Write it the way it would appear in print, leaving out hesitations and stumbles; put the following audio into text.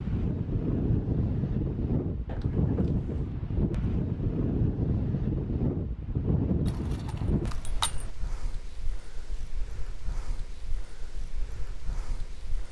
(no speech)